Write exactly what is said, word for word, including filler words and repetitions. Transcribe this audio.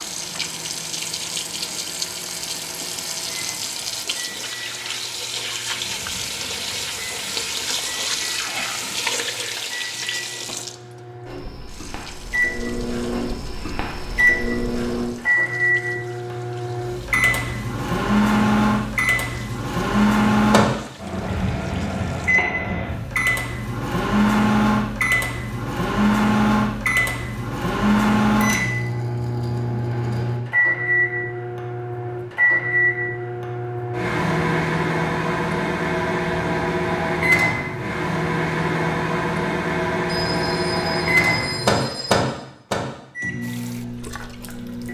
(no speech)